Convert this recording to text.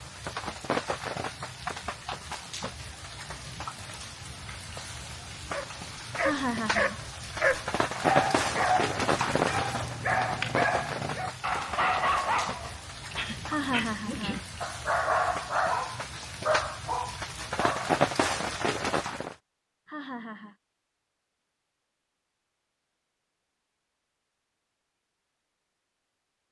(no speech)